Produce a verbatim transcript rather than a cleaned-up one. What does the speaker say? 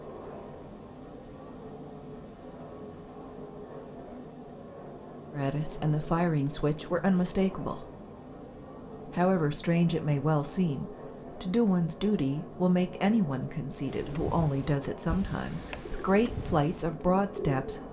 apparatus and the firing switch were unmistakable. However strange it may well seem, to do one's duty will make anyone conceited who only does it sometimes. The great flights of broad steps